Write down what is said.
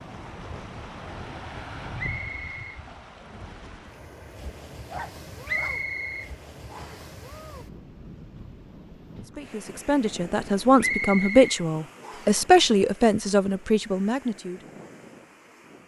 Conspicuous expenditure that has once become habitual, especially offences of an appreciable magnitude.